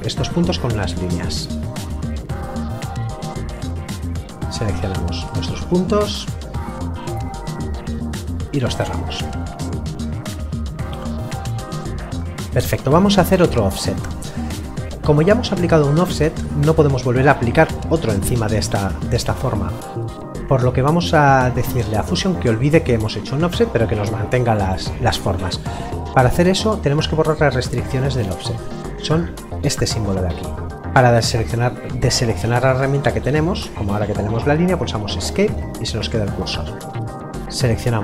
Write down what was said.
estos puntos con las líneas. Seleccionamos nuestros puntos y los cerramos. Perfecto, vamos a hacer otro offset. Como ya hemos aplicado un offset, no podemos volver a aplicar otro encima de esta forma. Por lo que vamos a decirle a Fusion que olvide que hemos hecho un offset, pero que nos mantenga las formas. Para hacer eso tenemos que borrar las restricciones del offset. Son este símbolo de aquí. Para deseleccionar la herramienta que tenemos, como ahora que tenemos la línea, pulsamos Escape y se nos queda el cursor. Seleccionamos